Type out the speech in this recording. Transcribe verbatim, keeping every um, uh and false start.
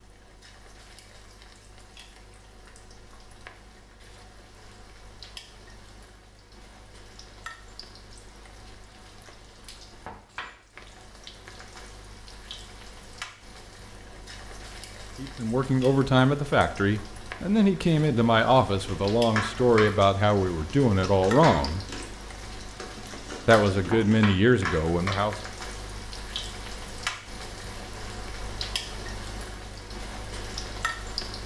He'd been working overtime at the factory, and then he came into my office with a long story about how we were doing it all wrong. That was a good many years ago when the house...